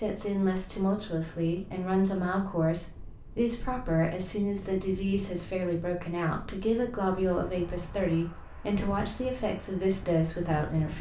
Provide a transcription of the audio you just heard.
sets in less tumultuously and runs a mild course, it is proper, as soon as the disease has fairly broken out, to give a globule of Apis 30 and to watch the effects of this dose without interference.